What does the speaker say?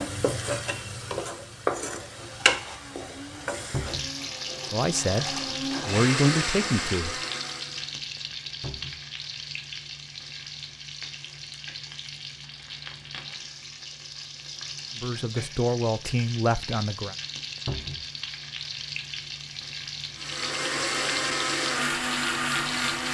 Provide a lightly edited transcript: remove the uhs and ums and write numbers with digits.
Well, I said, where are you going to take me to? Members of this Dorwell team left on the ground.